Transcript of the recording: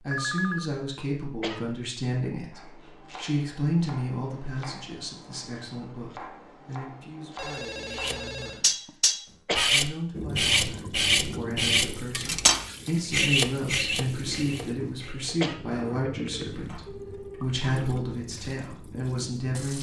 As soon as I was capable of understanding it, she explained to me all the passages of this excellent book and infused pride into my heart. Unknown to my father, or any other person, instantly arose and perceived that it was pursued by a larger serpent, which had hold of its tail and was endeavoring